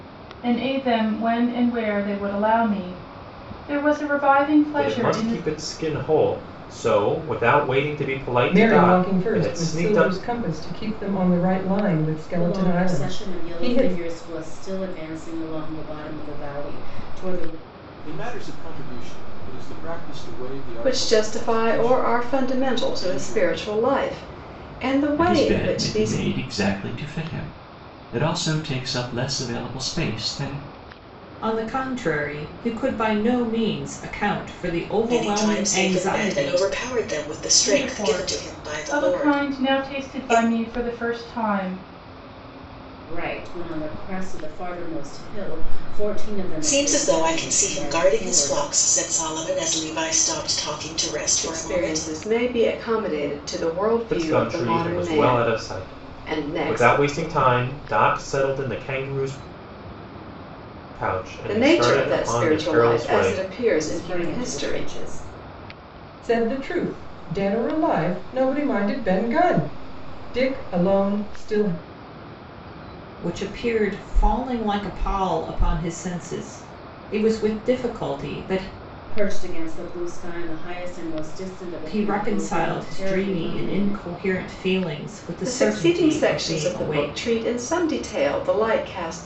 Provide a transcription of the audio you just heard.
and ate them when and where they would allow me. There was a reviving pleasure in it. It must keep its skin whole. So, without waiting to be polite to God, walking first with Silver's compass to keep them on the right line with Skeleton Island. The procession of yellow figures was still advancing along the bottom of the valley toward the... In matters of contribution, it is the practice to waive the... which justify or are fundamental to the spiritual life, and the way in which these... made exactly to fit him. It also takes up less available space than... On the contrary, he could by no means account for the overwhelming anxiety and overpowered them with the strength given to him by the Lord. Of a kind now tasted by me for the first time. Right, when on the crest of the farthermost hill, 14 of them... Seems as though I can see him guarding his flocks, said Solomon as Levi stopped talking to rest for a moment. Experiences may be accommodated to the worldview of the modern man. Well out of sight. And next, without wasting time, Doc settled in the kangaroo's pouch, and the nature of that spiritual life as it appears in human history. Said the truth. Dead or alive, nobody minded Ben Gunn. Dick alone still... which appeared falling like a pall upon his senses. It was with difficulty that, perched against the blue sky in the highest and most distant of the... he reconciled his dreamy and incoherent feelings with the succeeding sections of the book treat in some detail the light cast